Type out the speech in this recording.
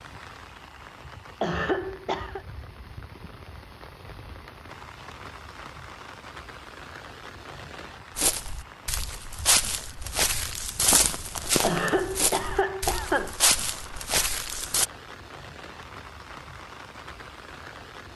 (no speech)